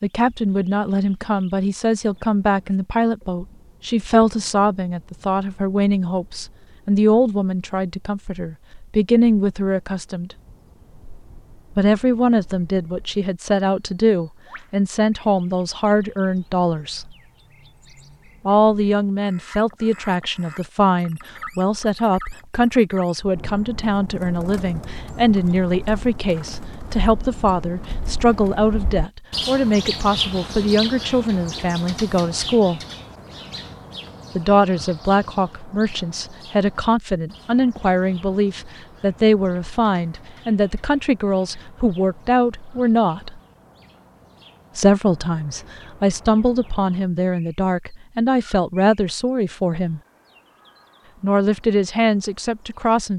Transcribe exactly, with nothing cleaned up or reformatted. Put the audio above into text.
The captain would not let him come, but he says he'll come back in the pilot boat." She fell to sobbing at the thought of her waning hopes, and the old woman tried to comfort her, beginning with her accustomed. But every one of them did what she had set out to do, and sent home those hard-earned dollars. All the young men felt the attraction of the fine, well-set-up country girls who had come to town to earn a living, and in nearly every case to help the father struggle out of debt, or to make it possible for the younger children of the family to go to school. The daughters of Black Hawk merchants had a confident, uninquiring belief that they were refined, and that the country girls who worked out were not. Several times I stumbled upon him there in the dark, and I felt rather sorry for him, nor lifted his hands except to cross himself.